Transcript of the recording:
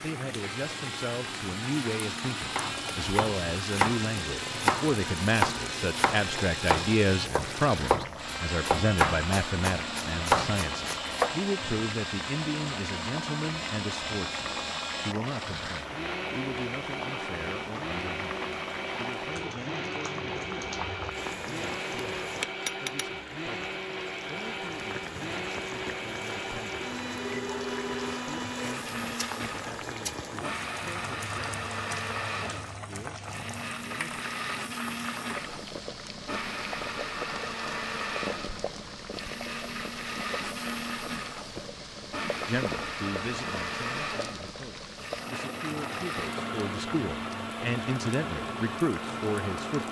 They've had to adjust themselves to a new way of thinking, as well as a new language, before they could master such abstract ideas and problems as are presented by mathematics and the sciences. We will prove that the Indian is a gentleman and a sportsman. He will not complain. We will do nothing unfair or underhand. We will play the game general to visit my friends and the coach, to secure pupils for the school, and incidentally recruits for his football.